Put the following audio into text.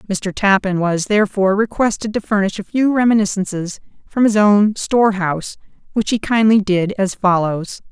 Mr. Tappan was, therefore, requested to furnish a few reminiscences from his own storehouse, which he kindly did as follows.